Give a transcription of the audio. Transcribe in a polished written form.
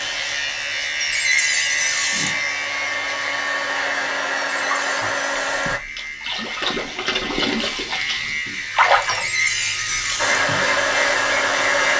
(no speech)